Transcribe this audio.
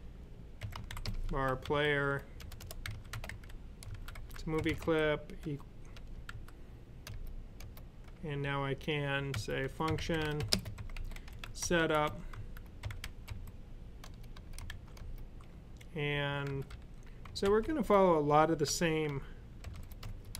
bar player to movie clip, and now I can say function setup and so we're going to follow a lot of the same